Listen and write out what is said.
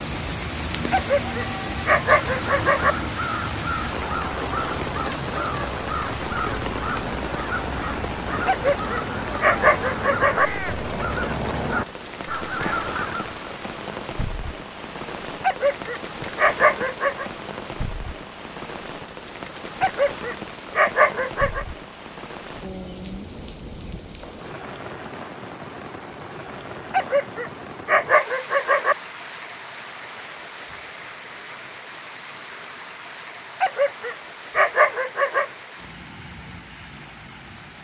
(no speech)